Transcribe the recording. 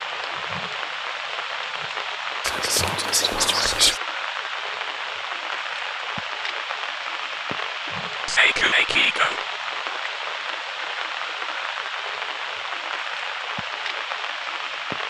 (no speech)